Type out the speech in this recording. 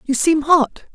You seem hot.